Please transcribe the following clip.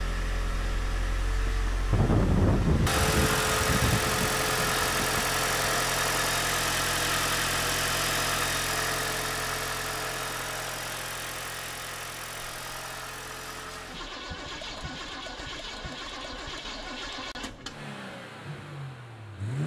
(no speech)